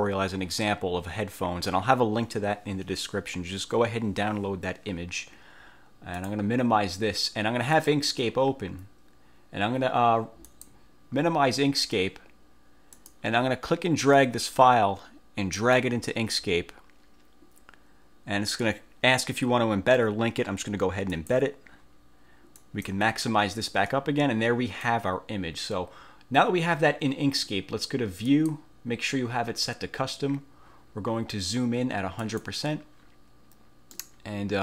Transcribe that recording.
as an example of headphones, and I'll have a link to that in the description. Just go ahead and download that image, and I'm going to minimize this, and I'm going to have Inkscape open, and I'm going to minimize Inkscape, and I'm going to click and drag this file and drag it into Inkscape, and it's going to ask if you want to embed or link it. I'm just going to go ahead and embed it. We can maximize this back up again, and there we have our image. So now that we have that in Inkscape, let's go to View. Make sure you have it set to custom. We're going to zoom in at 100%, and